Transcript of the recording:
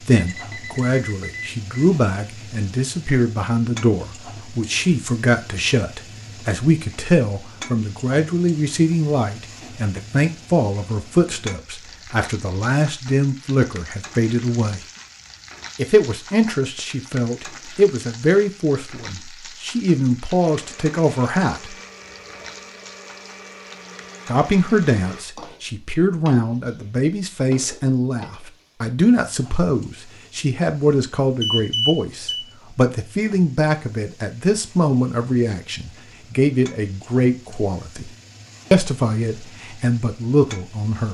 Then, gradually, she drew back and disappeared behind the door, which she forgot to shut, as we could tell from the gradually receding light and the faint fall of her footsteps after the last dim flicker had faded away. If it was interest she felt, it was a very forced one. She even paused to take off her hat. Stopping her dance, she peered round at the baby's face and laughed. I do not suppose she had what is called a great voice, but the feeling back of it at this moment of reaction gave it a great quality. Justify it and but little on her.